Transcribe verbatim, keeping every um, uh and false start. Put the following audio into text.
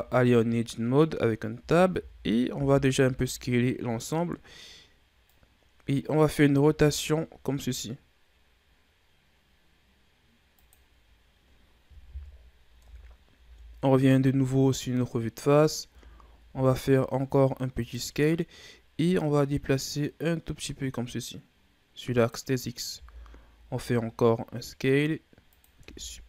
aller en Edge Mode avec un tab et on va déjà un peu scaler l'ensemble. Et on va faire une rotation comme ceci. On revient de nouveau sur notre vue de face. On va faire encore un petit scale. Et on va déplacer un tout petit peu comme ceci. Sur l'axe des X. On fait encore un scale. Okay,